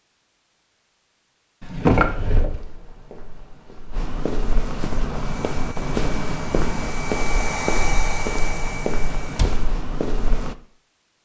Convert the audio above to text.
(no speech)